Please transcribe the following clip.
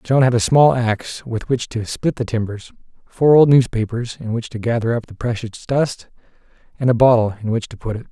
John had a small axe with which to split the timbers, 4 old newspapers in which to gather up the precious dust, and a bottle in which to put it.